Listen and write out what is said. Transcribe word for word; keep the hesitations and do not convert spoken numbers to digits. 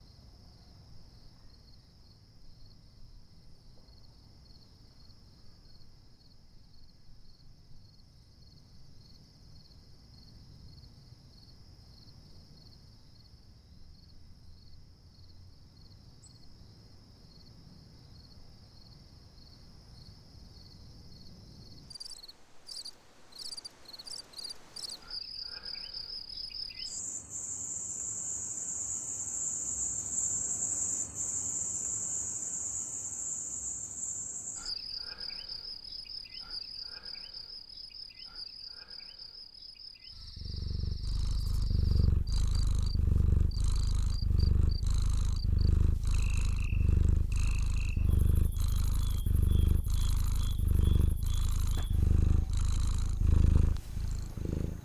(no speech)